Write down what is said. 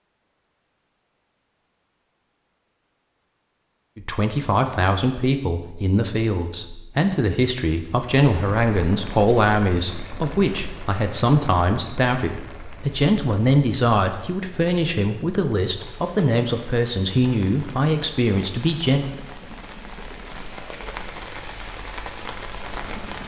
25,000 people in the fields, and to the history of General Harangun's whole armies, of which I had sometimes doubted. The gentleman then desired he would furnish him with a list of the names of persons he knew by experience to be